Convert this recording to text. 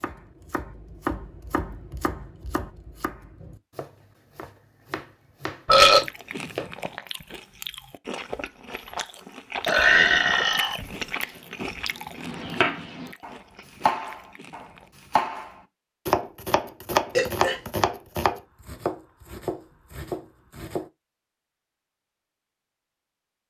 (no speech)